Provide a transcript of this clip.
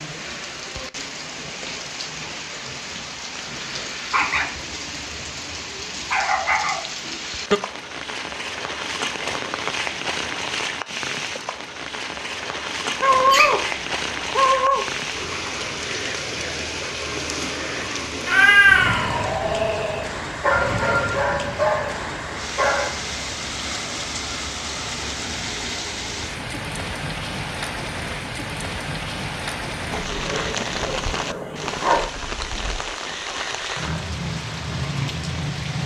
(no speech)